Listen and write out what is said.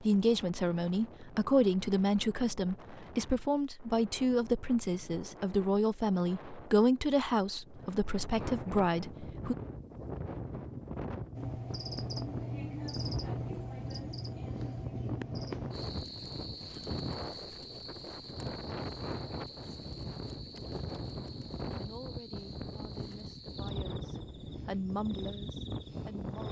The engagement ceremony, according to the Manchu custom, is performed by 2 of the princesses of the royal family going to the house of the prospective bride, who and already are they Mr. Buyers and mumblers and